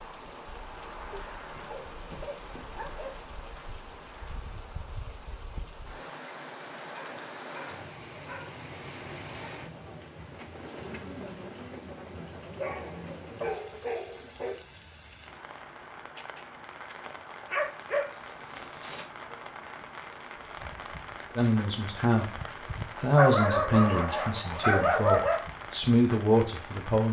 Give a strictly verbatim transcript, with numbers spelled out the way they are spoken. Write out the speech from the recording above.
Animals must have thousands of penguins passing to and fro, smoother water for the polar